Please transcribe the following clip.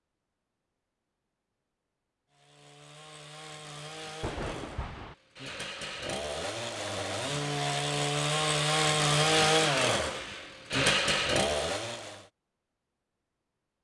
(no speech)